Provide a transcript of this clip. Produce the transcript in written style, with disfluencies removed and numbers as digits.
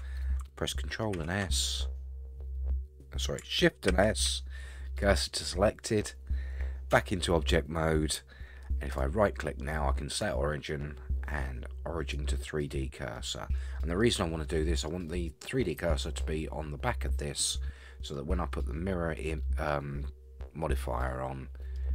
Press Control and S. Sorry, Shift and S. Cursor to selected. Back into object mode. And if I right click now, I can set origin and origin to 3D cursor. And the reason I want to do this, I want the 3D cursor to be on the back of this, so that when I put the mirror modifier on,